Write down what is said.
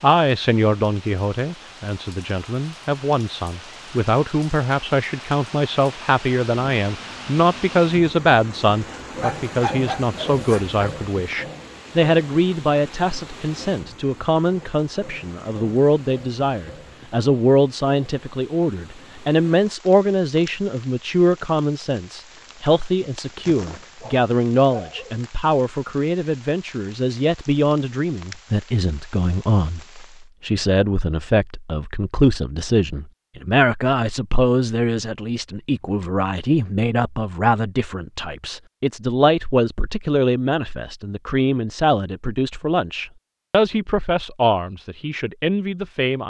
"I, Señor Don Quixote," answered the gentleman, "have one son, without whom perhaps I should count myself happier than I am, not because he is a bad son, but because he is not so good as I could wish." They had agreed by a tacit consent to a common conception of the world they desired, as a world scientifically ordered, an immense organization of mature common sense, healthy and secure, gathering knowledge and power for creative adventurers as yet beyond dreaming. "That isn't going on," she said with an effect of conclusive decision. "In America, I suppose there is at least an equal variety, made up of rather different types." Its delight was particularly manifest in the cream and salad it produced for lunch. "Does he profess arms that he should envy the fame